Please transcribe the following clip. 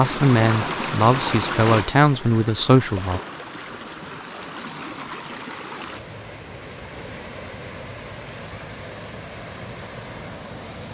A man loves his fellow townsmen with a social love.